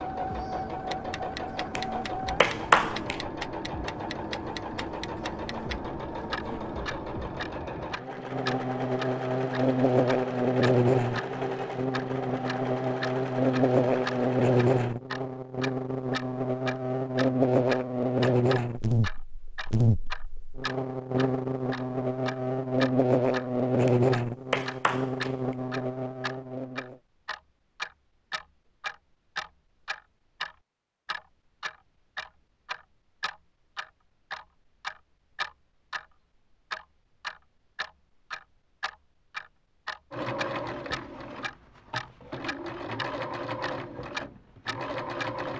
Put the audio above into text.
(no speech)